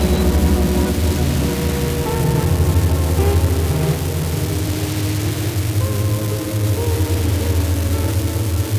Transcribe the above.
(no speech)